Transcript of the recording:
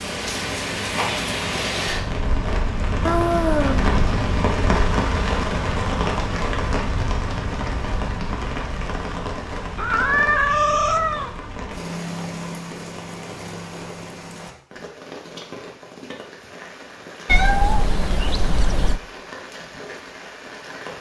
(no speech)